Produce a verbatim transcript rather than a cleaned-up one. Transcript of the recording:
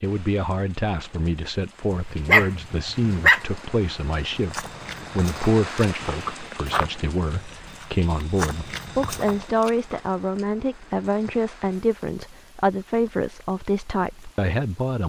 It would be a hard task for me to set forth in words the scene which took place on my ship when the poor French folk, for such they were, came on board. Books and stories that are romantic, adventurous, and different are the favorites of this type. I had bought a